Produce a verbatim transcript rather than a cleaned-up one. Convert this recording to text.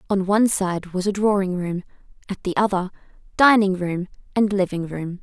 On one side was a drawing room, at the other, dining room and living room.